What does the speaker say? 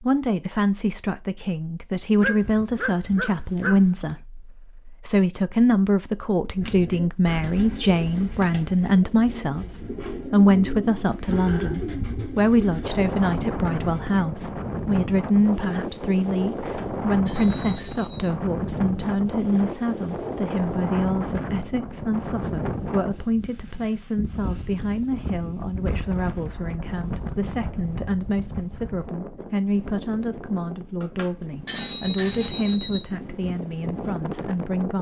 One day the fancy struck the king that he would rebuild a certain chapel at Windsor. So he took a number of the court, including Mary, Jane, Brandon and myself, and went with us up to London, where we lodged overnight at Bridewell House. We had ridden perhaps 3 leagues when the princess stopped her horse and turned in her saddle. To him by the Earls of Essex and Suffolk were appointed to place themselves behind the hill on which the rebels were encamped. The second and most considerable Henry put under the command of Lord Daubeney, and ordered him to attack the enemy in front and bring